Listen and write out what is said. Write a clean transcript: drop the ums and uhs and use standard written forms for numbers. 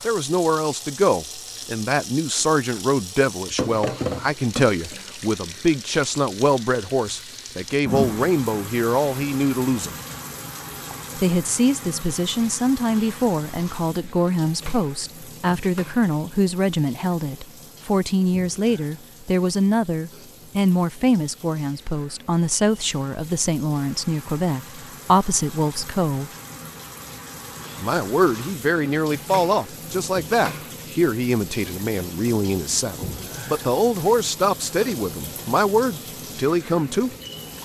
There was nowhere else to go, and that new sergeant rode devilish well, I can tell you, with a big chestnut well-bred horse that gave old Rainbow here all he knew to lose him. They had seized this position some time before and called it Gorham's Post, after the colonel whose regiment held it. 14 years later, there was another and more famous Gorham's Post on the south shore of the St. Lawrence near Quebec, opposite Wolfe's Cove. My word, he'd very nearly fall off, just like that. Here he imitated a man reeling in his saddle, but the old horse stopped steady with him, my word, till he come to.